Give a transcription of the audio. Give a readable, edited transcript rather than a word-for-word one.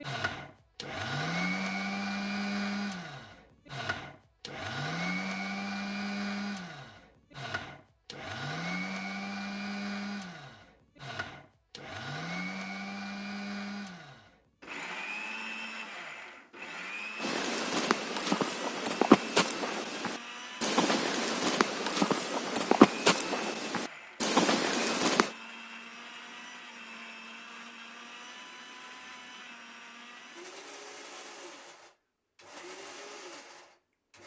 (no speech)